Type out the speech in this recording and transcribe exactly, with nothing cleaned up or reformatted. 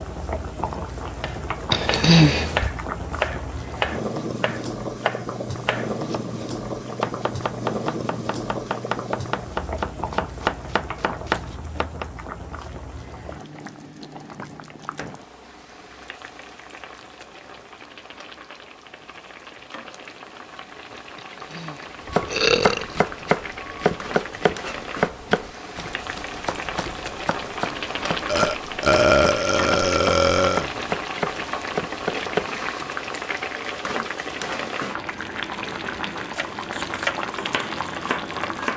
(no speech)